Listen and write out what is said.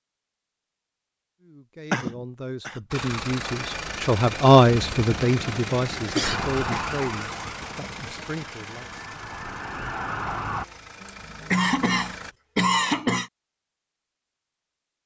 Who gazing on those forbidden beauties shall have eyes for the dainty devices of the golden frames that besprinkled lights?